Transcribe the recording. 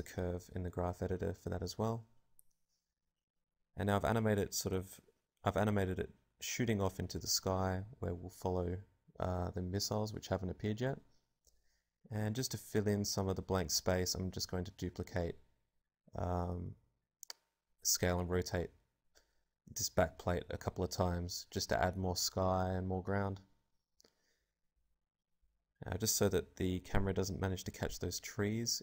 the curve in the graph editor for that as well. And now I've animated it shooting off into the sky where we'll follow the missiles which haven't appeared yet. And just to fill in some of the blank space, I'm just going to duplicate, scale and rotate this backplate a couple of times just to add more sky and more ground. Just so that the camera doesn't manage to catch those trees